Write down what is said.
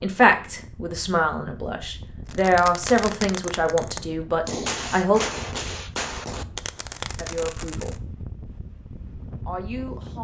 In fact, with a smile and a blush, there are several things which I want to do, but I hope have your approval. Are you